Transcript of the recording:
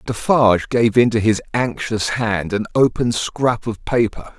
Defarge gave in to his anxious hand an open scrap of paper.